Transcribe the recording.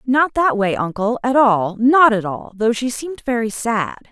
"Not that way, Uncle, at all, not at all, though she seemed very sad."